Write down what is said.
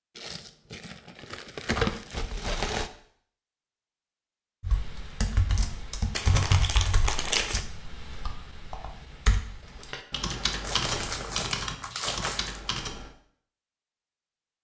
(no speech)